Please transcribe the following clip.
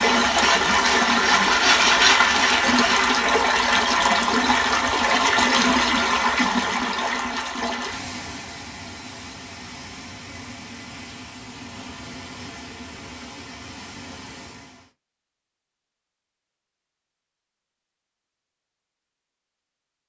(no speech)